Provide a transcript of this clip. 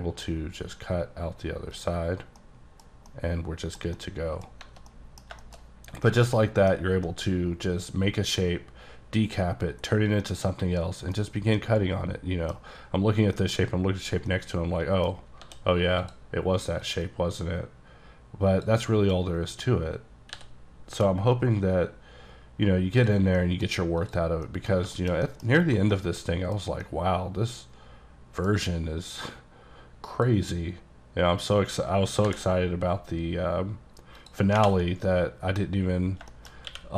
able to just cut out the other side, and we're just good to go. But just like that, you're able to just make a shape, decap it, turn it into something else, and just begin cutting on it. You know, I'm looking at this shape, I'm looking at the shape next to it, I'm like, oh yeah, it was that shape, wasn't it? But that's really all there is to it. So I'm hoping that, you know, you get in there and you get your worth out of it, because, you know, near the end of this thing, I was like, wow, this version is crazy. You know, I was so excited about the finale that I didn't even